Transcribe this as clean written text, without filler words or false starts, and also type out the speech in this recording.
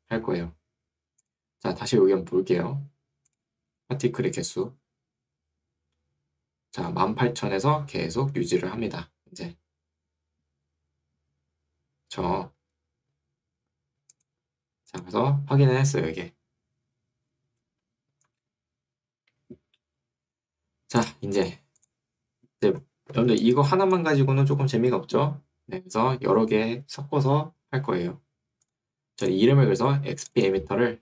할 거예요. 자, 다시 여기 한번 볼게요. 파티클의 개수. 자, 18,000에서 계속 유지를 합니다. 이제 자, 그래서 확인을 했어요, 이게. 자, 이제 여러분들 이거 하나만 가지고는 조금 재미가 없죠? 네, 그래서 여러 개 섞어서 할 거예요. 자, 이름을 그래서 XP 에미터를